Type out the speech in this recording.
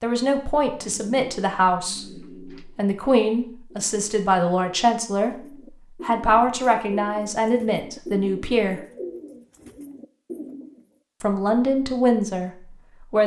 there was no point to submit to the House, and the Queen, assisted by the Lord Chancellor, had power to recognize and admit the new peer. From London to Windsor,